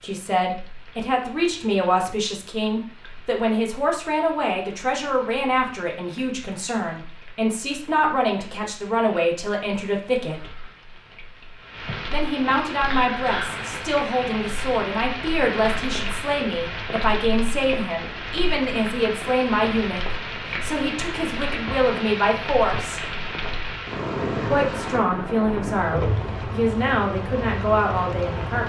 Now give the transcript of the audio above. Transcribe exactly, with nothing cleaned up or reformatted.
she said, "It hath reached me, O auspicious king, that when his horse ran away, the treasurer ran after it in huge concern, and ceased not running to catch the runaway till it entered a thicket. Then he mounted on my breast, still holding the sword, and I feared lest he should slay me, if I gainsayed him, even as he had slain my eunuch. So he took his wicked will of me by force." Quite strong feeling of sorrow, because now they could not go out all day in the cart